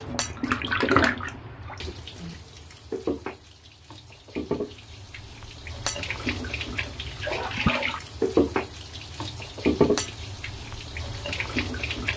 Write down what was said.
(no speech)